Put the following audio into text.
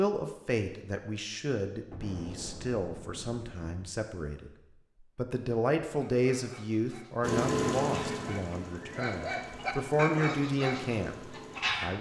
will of fate that we should be still for some time separated. But the delightful days of youth are not lost beyond return. Perform your duty in camp.